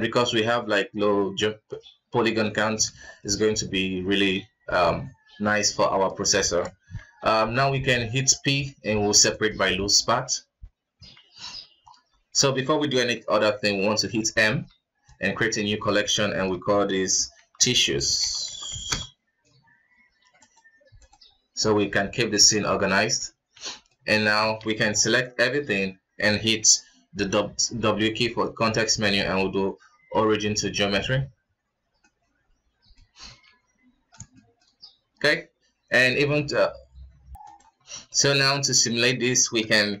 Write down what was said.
because we have like low polygon count, is going to be really nice for our processor. Now we can hit P and we'll separate by low spot. So before we do any other thing, we want to hit M and create a new collection, and we call this tissues. So we can keep the scene organized. And now we can select everything and hit the W key for context menu, and we'll do origin to geometry. Okay, and even so now to simulate this, we can